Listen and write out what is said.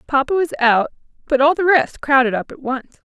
Papa was out, but all the rest crowded up at once.